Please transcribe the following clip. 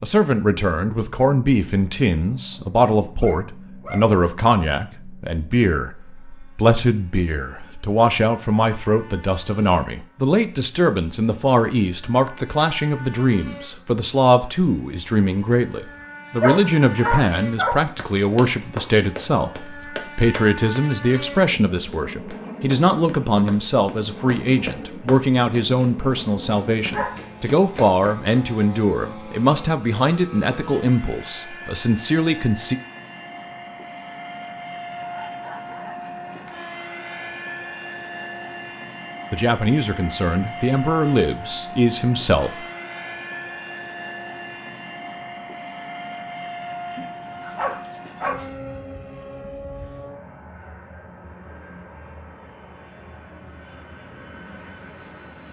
A servant returned with corned beef in tins, a bottle of port, another of cognac, and beer. Blessed beer, to wash out from my throat the dust of an army. The late disturbance in the Far East marked the clashing of the dreams, for the Slav too is dreaming greatly. The religion of Japan is practically a worship of the state itself. Patriotism is the expression of this worship. He does not look upon himself as a free agent, working out his own personal salvation. To go far and to endure, it must have behind it an ethical impulse, a sincerely conceived... The Japanese are concerned, the emperor lives, is himself.